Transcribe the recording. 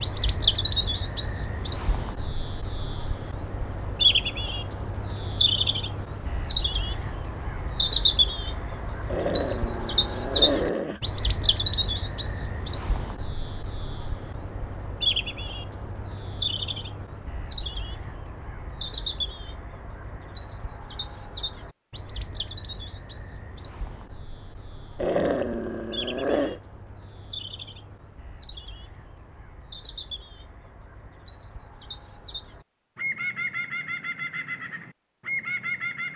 (no speech)